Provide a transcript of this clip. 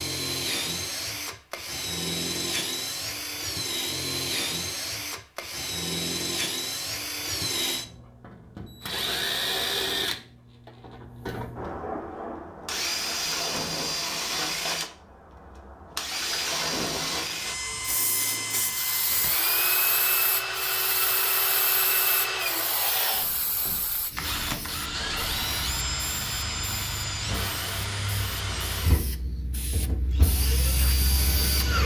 (no speech)